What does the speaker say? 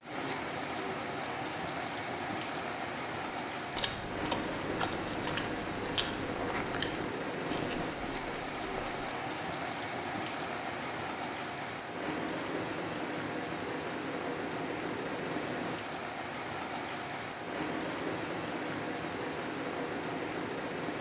(no speech)